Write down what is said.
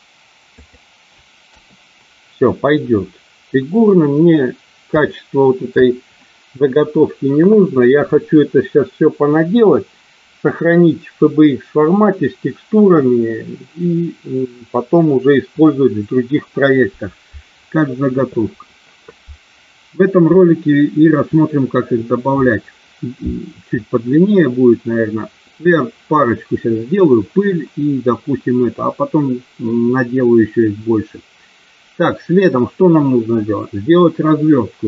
Все, пойдет. Фигурно мне качество вот этой заготовки не нужно. Я хочу это сейчас все понаделать, сохранить в FBX формате с текстурами и потом уже использовать в других проектах как заготовка. В этом ролике и рассмотрим, как их добавлять. Чуть подлиннее будет, наверное. Я парочку сейчас сделаю, пыль и, допустим, это, а потом наделаю еще их больше. Так, следом что нам нужно сделать? Сделать развертку.